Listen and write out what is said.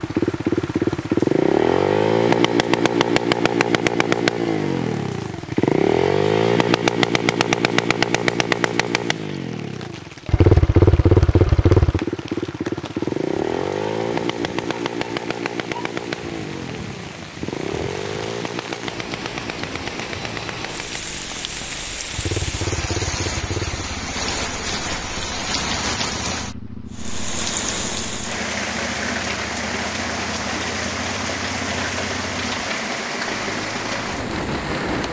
(no speech)